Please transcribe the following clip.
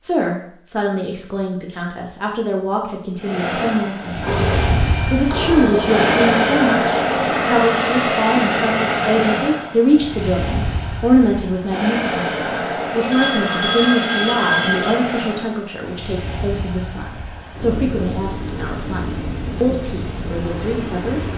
"Sir," suddenly exclaimed the Countess, after their walk had continued 10 minutes in silence, "is it true that you have seen so much, travelled so far, and suffered so deeply?" They reached the building, ornamented with magnificent fruits, which ripened at the beginning of July in the artificial temperature which takes the place of the sun, so frequently absent in our climate. "Hold peace, were the 3 suppers?"